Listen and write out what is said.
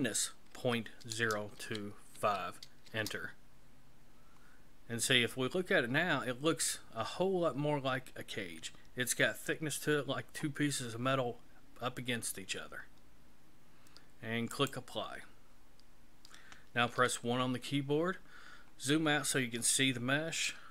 -0.025. Enter. And see, if we look at it now, it looks a whole lot more like a cage. It's got thickness to it like two pieces of metal up against each other. And click apply. Now press 1 on the keyboard. Zoom out so you can see the mesh.